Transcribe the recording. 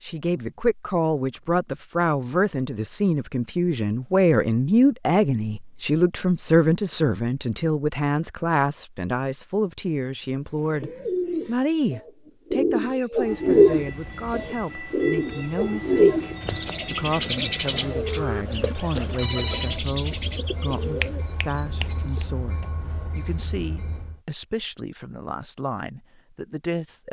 She gave the quick call which brought the Frau Wirthin into the scene of confusion, where, in mute agony, she looked from servant to servant, until, with hands clasped and eyes full of tears, she implored, "Marie, take the higher place for the day, and with God's help, make no mistake." The coffin was covered with a flag, and upon it lay his chapeau, gauntlets, sash, and sword. You can see, especially from the last line, that the death